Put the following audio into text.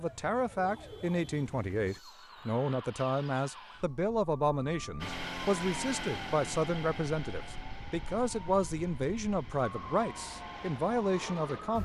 The Tariff Act in 1828, known at the time as the Bill of Abominations, was resisted by Southern representatives because it was the invasion of private rights in violation of the